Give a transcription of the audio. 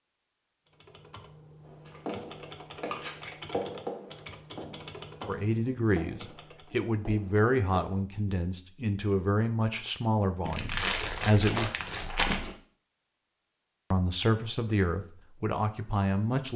For 80 degrees, it would be very hot when condensed into a very much smaller volume, as it would on the surface of the Earth would occupy a much